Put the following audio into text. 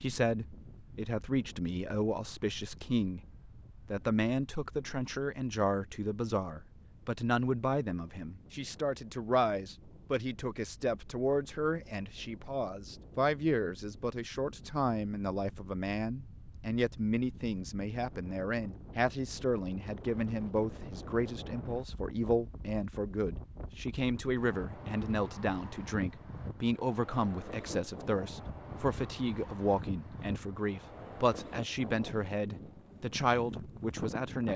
He said, "It hath reached me, O auspicious King, that the man took the trencher and jar to the bazaar, but none would buy them of him." She started to rise, but he took a step towards her and she paused. 5 years is but a short time in the life of a man, and yet many things may happen therein. Hattie Sterling had given him both his greatest impulse for evil and for good. She came to a river and knelt down to drink, being overcome with excess of thirst, for fatigue of walking, and for grief. But as she bent her head, the child which was at her neck